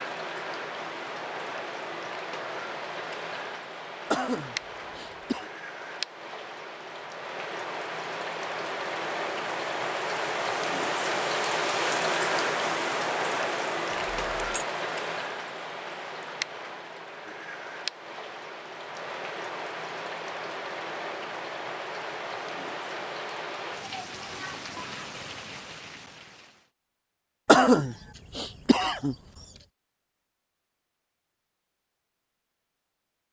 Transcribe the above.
(no speech)